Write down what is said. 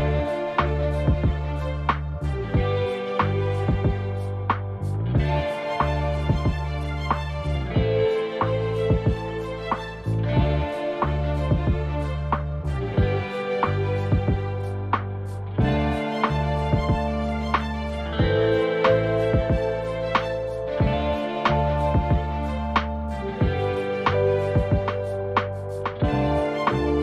(no speech)